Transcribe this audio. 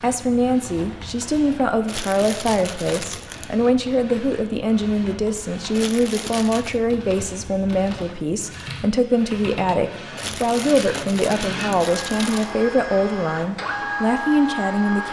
As for Nancy, she stood in front of the parlor fireplace, and when she heard the hoot of the engine in the distance, she removed the 4 mortuary vases from the mantelpiece and took them to the attic, while Gilbert from the upper hall was chanting a favorite old rhyme, laughing and chatting in the